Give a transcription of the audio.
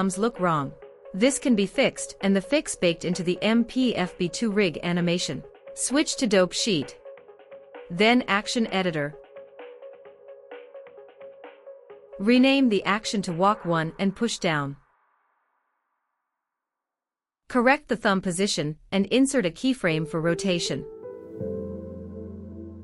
look wrong. This can be fixed, and the fix baked into the MPFB2 rig animation. Switch to dope sheet. Then action editor. Rename the action to walk 1 and push down. Correct the thumb position and insert a keyframe for rotation.